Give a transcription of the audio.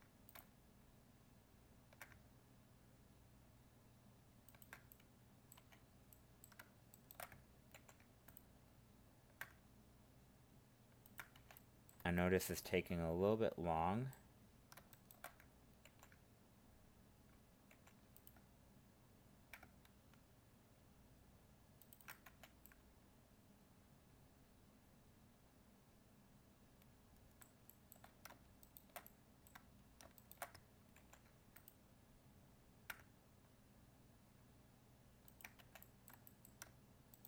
I notice it's taking a little bit long.